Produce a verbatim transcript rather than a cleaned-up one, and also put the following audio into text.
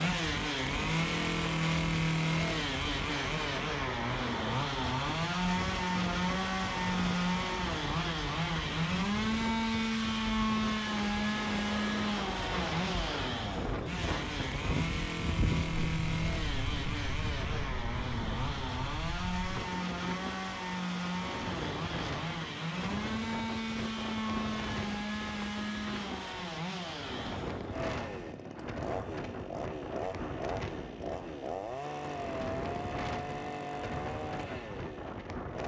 (no speech)